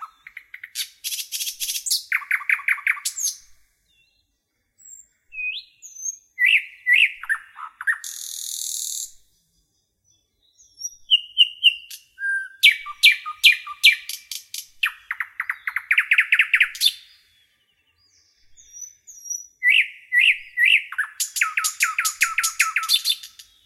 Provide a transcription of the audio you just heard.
(no speech)